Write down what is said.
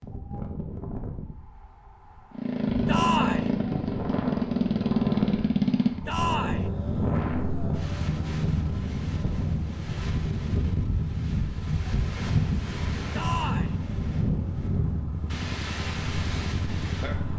Die! Die! Die!